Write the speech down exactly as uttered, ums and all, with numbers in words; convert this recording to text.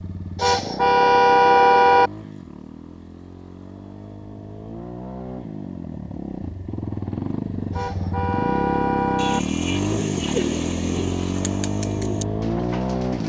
(no speech)